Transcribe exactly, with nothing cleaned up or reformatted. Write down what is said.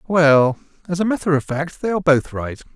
Well, as a matter of fact, they are both right.